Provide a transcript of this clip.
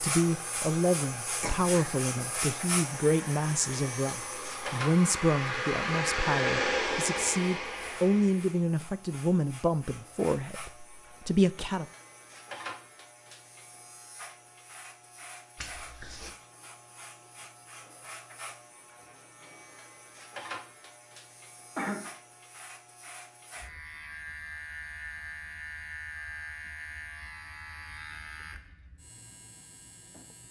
to be a lever, powerful enough to heave great masses of rock, and when sprung to the utmost power, to succeed only in giving an affected woman a bump in the forehead, to be a catapult.